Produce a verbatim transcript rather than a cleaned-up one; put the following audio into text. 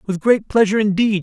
With great pleasure indeed.